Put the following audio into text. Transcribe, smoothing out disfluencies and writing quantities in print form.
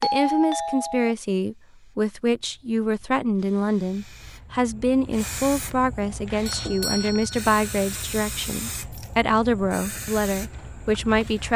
The infamous conspiracy with which you were threatened in London has been in full progress against you under Mr. Bygrave's direction. At Alderborough, letter, which might be